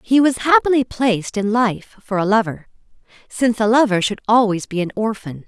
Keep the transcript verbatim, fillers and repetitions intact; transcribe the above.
He was happily placed in life for a lover, since a lover should always be an orphan.